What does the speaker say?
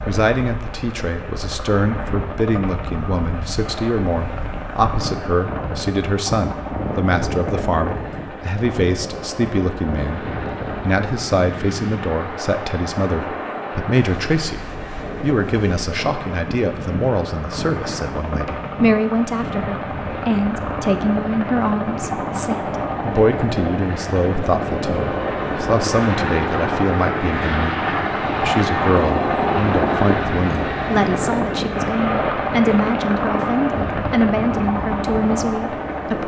Presiding at the tea tray was a stern, forbidding-looking woman of 60 or more. Opposite her was seated her son, the master of the farm, a heavy-faced, sleepy-looking man, and at his side, facing the door, sat Teddy's mother. "But Major Tracy, you are giving us a shocking idea of the morals in the service," said one lady. Mary went after her, and, taking her in her arms, said, The boy continued in a slow, thoughtful tone, "I saw someone today that I feel might be an enemy. She's a girl, and don't fight with women." Letty saw that she was going, and imagined her offended, and abandoning her to her misery.